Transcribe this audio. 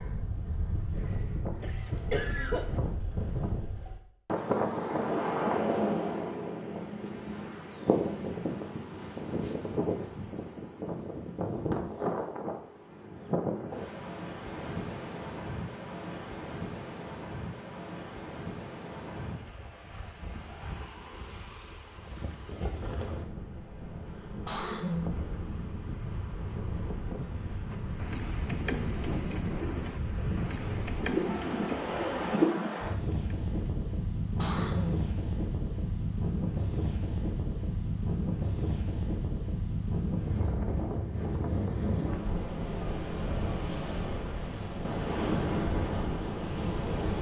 (no speech)